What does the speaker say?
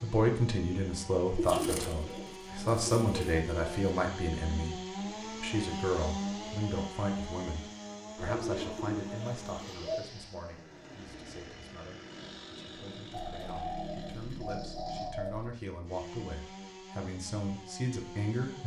The boy continued in a slow, thoughtful tone. I saw someone today that I feel might be an enemy. She's a girl. Men don't fight with women. Perhaps I shall find it in my stocking on Christmas morning, he used to say to his mother. She pulled him to crayon. He turned the lips, she turned on her heel and walked away, having sown seeds of anger